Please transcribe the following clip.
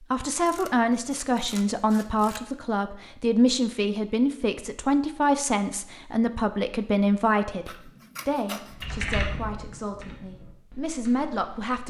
After several earnest discussions on the part of the club, the admission fee had been fixed at 25 cents and the public had been invited. "They," she said quite exultantly. "Mrs. Medlock will have to